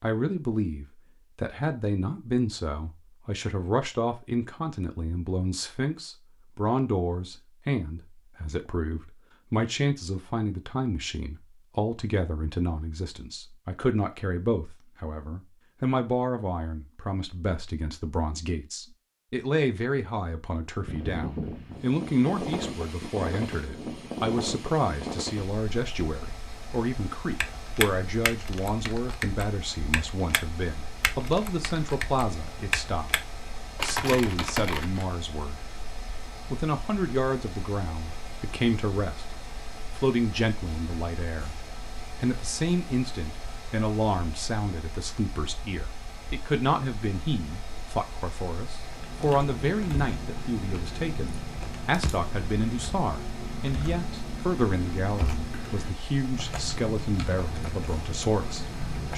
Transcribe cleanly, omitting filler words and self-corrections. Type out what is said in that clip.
I really believe that had they not been so, I should have rushed off incontinently and blown Sphinx, Bron Doors, and, as it proved, my chances of finding the time machine altogether into non-existence. I could not carry both, however, and my bar of iron promised best against the bronze gates. It lay very high upon a turfy down, and looking northeastward before I entered it, I was surprised to see a large estuary, or even creek, where I judged Wandsworth and Battersea must once have been. Above the central plaza, it stopped, slowly settling Marsward. Within 100 yards of the ground, it came to rest, floating gently in the light air, and at the same instant, an alarm sounded at the sleeper's ear. It could not have been he, thought Carthoris, for on the very night that Thulia was taken, Astok had been in Dusar, and yet, further in the gallery, was the huge skeleton barrel of a Brontosaurus,